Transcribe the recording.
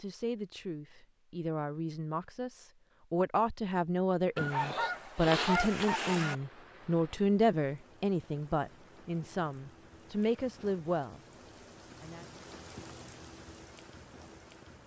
To say the truth, either our reason mocks us, or it ought to have no other aim but our contentment only, nor to endeavour anything but, in sum, to make us live well.